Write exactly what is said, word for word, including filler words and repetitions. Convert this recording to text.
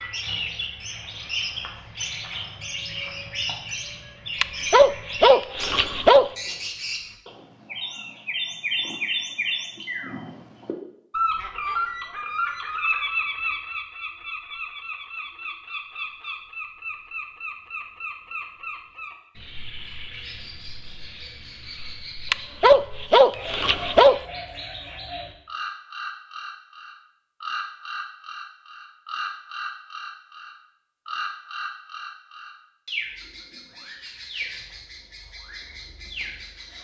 (no speech)